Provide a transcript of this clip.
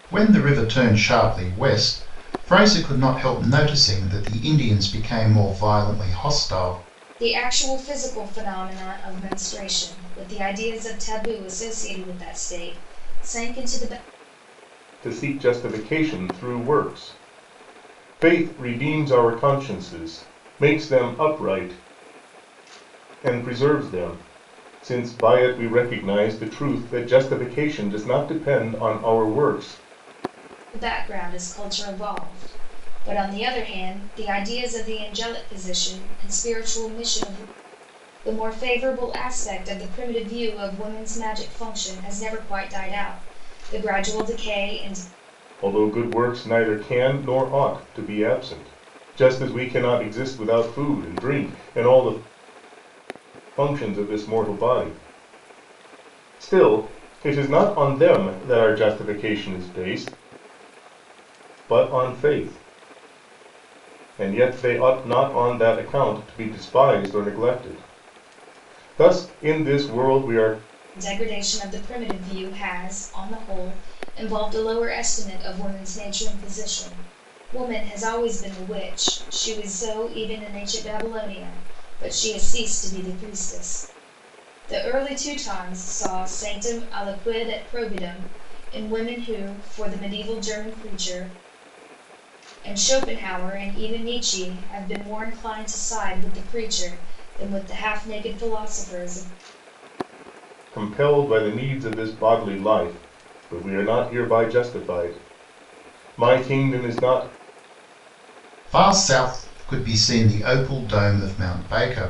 When the river turned sharply west, Fraser could not help noticing that the Indians became more violently hostile. The actual physical phenomena of menstruation, with the ideas of taboo associated with that state, sank into the to seek justification through works. Faith redeems our consciences, makes them upright, and preserves them, since by it we recognize the truth that justification does not depend on our works. The background as culture evolved, but on the other hand, the ideas of the angelic position and spiritual mission of the more favorable aspect of the primitive view of women's magic function has never quite died out. The gradual decay and although good works neither can nor ought to be absent, just as we cannot exist without food and drink and all the functions of this mortal body. Still, it is not on them that our justification is based, but on faith. And yet they ought not on that account to be despised or neglected. Thus, in this world we are degradation of the primitive view has, on the whole, involved a lower estimate of woman's nature and position. Woman has always been the witch. She was so even in ancient Babylonia, but she has ceased to be the priestess. The early Teutons saw sanctum aliquid et providum in women who, for the medieval German preacher, and Schopenhauer and even Nietzsche have been more inclined to side with the preacher than with the half-naked philosophers. Compelled by the needs of this bodily life, but we are not hereby justified. My kingdom is not. Far south could be seen the opal dome of Mount Baker.